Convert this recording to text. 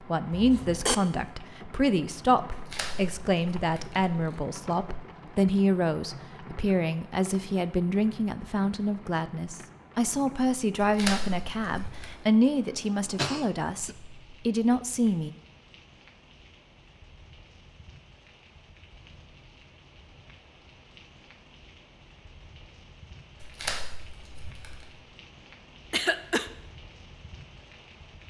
What means this conduct? Prithee, stop! Exclaimed that admirable slop. Then he arose, appearing as if he had been drinking at the fountain of gladness. I saw Percy driving up in a cab, and knew that he must have followed us. He did not see me.